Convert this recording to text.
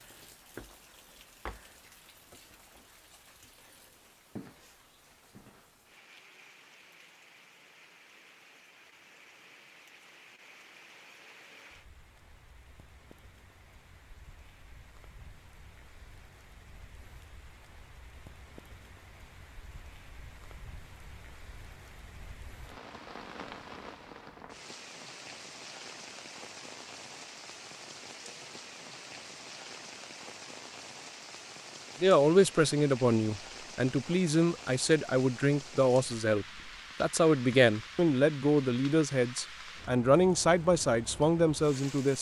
They are always pressing it upon you, and to please him, I said I would drink the horse's health. That's how it began. Let go the leaders' heads, and running side by side, swung themselves into their